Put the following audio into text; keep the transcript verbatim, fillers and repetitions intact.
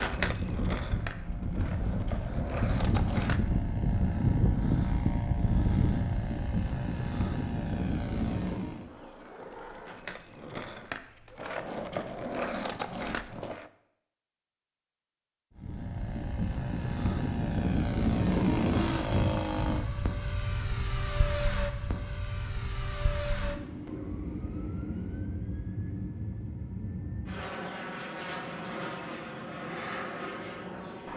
(no speech)